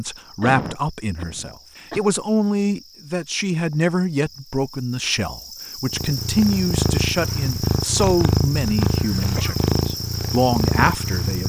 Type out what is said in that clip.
wrapped up in herself. It was only that she had never yet broken the shell, which continues to shut in so many human chickens. Long after they